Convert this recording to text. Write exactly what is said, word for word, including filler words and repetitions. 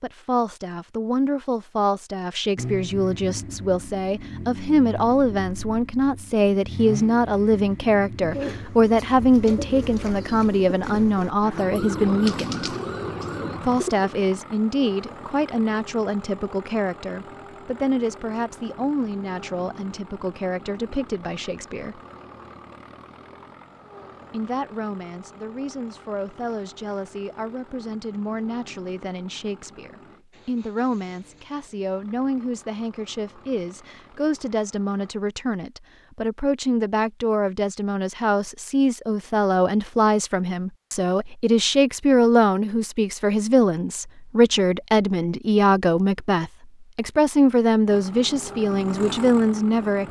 But Falstaff, the wonderful Falstaff, Shakespeare's eulogists will say, of him at all events one cannot say that he is not a living character, or that having been taken from the comedy of an unknown author it has been weakened. Falstaff is, indeed, quite a natural and typical character, but then it is perhaps the only natural and typical character depicted by Shakespeare. In that romance, the reasons for Othello's jealousy are represented more naturally than in Shakespeare. In the romance, Cassio, knowing whose the handkerchief is, goes to Desdemona to return it, but approaching the back door of Desdemona's house, sees Othello and flies from him. So, it is Shakespeare alone who speaks for his villains, Richard, Edmund, Iago, Macbeth, expressing for them those vicious feelings which villains never